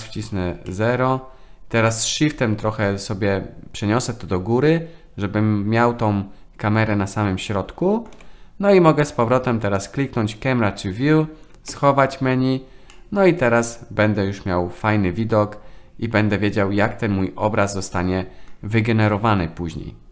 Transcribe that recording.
wcisnę 0. Teraz shiftem trochę sobie przeniosę to do góry, żebym miał tą kamerę na samym środku. No i mogę z powrotem teraz kliknąć Camera to View, schować menu. No i teraz będę już miał fajny widok i będę wiedział, jak ten mój obraz zostanie wygenerowany później.